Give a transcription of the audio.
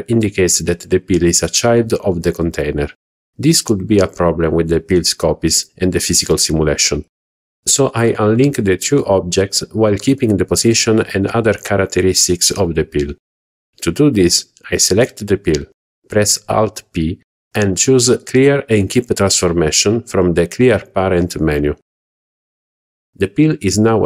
indicates that the pill is a child of the container. This could be a problem with the pill's copies and the physical simulation. So I unlink the two objects while keeping the position and other characteristics of the pill. To do this, I select the pill, press Alt-P, and choose Clear and Keep Transformation from the Clear Parent menu. The pill is now